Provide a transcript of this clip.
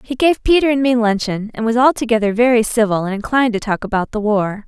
He gave Peter and me luncheon and was altogether very civil and inclined to talk about the war.